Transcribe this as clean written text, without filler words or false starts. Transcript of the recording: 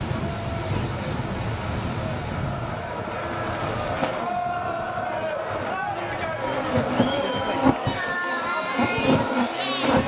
(no speech)